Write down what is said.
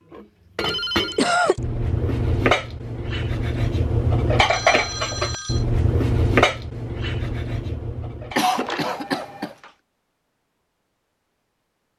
(no speech)